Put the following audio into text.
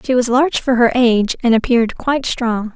She was large for her age and appeared quite strong.